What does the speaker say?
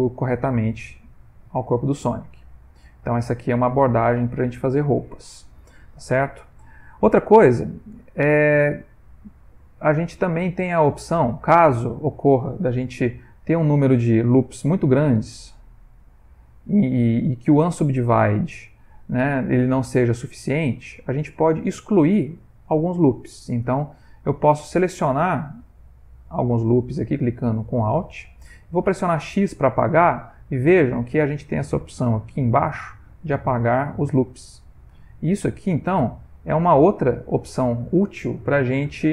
corretamente ao corpo do Sonic. Então essa aqui é uma abordagem para a gente fazer roupas, certo? Outra coisa a gente também tem a opção, caso ocorra da gente ter um número de loops muito grandes e que o unsubdivide, né, ele não seja suficiente, a gente pode excluir alguns loops. Então eu posso selecionar alguns loops aqui clicando com Alt, vou pressionar X para apagar e vejam que a gente tem essa opção aqui embaixo de apagar os loops. Isso aqui então é uma outra opção útil para a gente